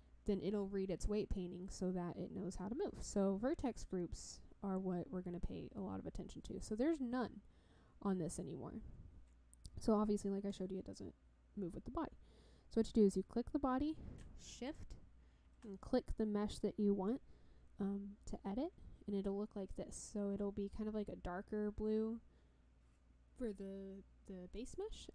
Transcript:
then it'll read its weight painting so that it knows how to move. So vertex groups are what we're going to pay a lot of attention to. So there's none on this anymore. So obviously, like I showed you, it doesn't move with the body. So what you do is you click the body, shift, and click the mesh that you want to edit, and it'll look like this. So it'll be kind of like a darker blue for the base mesh,